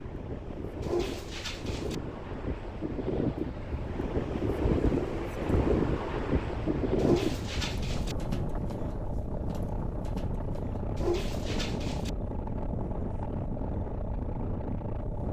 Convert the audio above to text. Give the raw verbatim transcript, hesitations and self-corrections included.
(no speech)